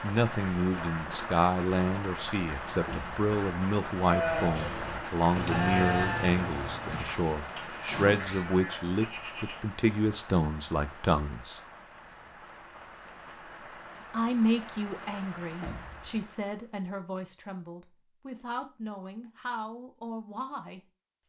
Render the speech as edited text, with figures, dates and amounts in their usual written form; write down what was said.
Nothing moved in sky, land, or sea except a frill of milk-white foam along the nearer angles of the shore, shreds of which licked the contiguous stones like tongues. "I make you angry," she said, and her voice trembled, "without knowing how or why."